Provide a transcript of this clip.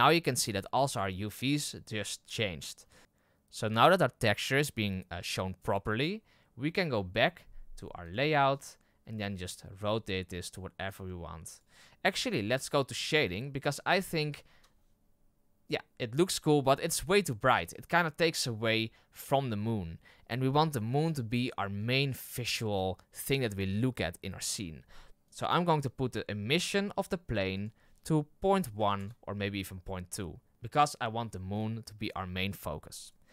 Now you can see that also our UVs just changed. So now that our texture is being shown properly, we can go back to our layout and then just rotate this to whatever we want. Actually, let's go to shading, because I think, yeah, it looks cool, but it's way too bright. It kind of takes away from the moon. And we want the moon to be our main visual thing that we look at in our scene. So I'm going to put the emission of the plane to 0.1 or maybe even 0.2, because I want the moon to be our main focus.